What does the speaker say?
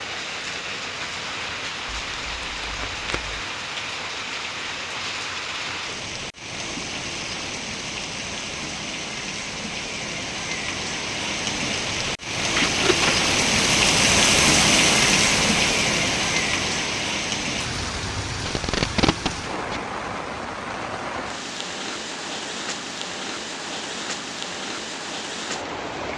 (no speech)